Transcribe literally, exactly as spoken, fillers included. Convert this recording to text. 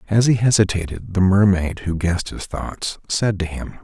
As he hesitated, the mermaid, who guessed his thoughts, said to him,